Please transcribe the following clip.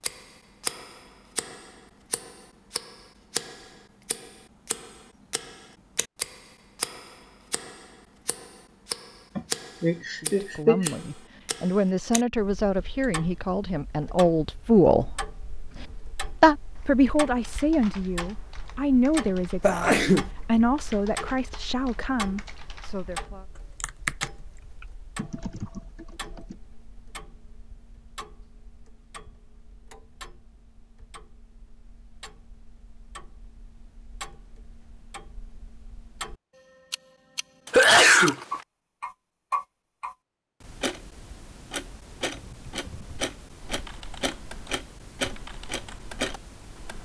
Glumly. And when the senator was out of hearing, he called him an old fool. For behold, I say unto you, I know there is a God, and also that Christ shall come. So their flock.